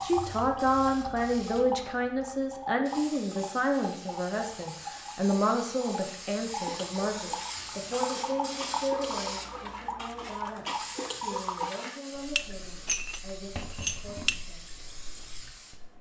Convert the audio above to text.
She talked on, planning village kindnesses, unheeding the silence of her husband and the monosyllabic answers of Margaret. Before the things were cleared away, the sick girl got up. She laid both hands on the table, as if to support herself.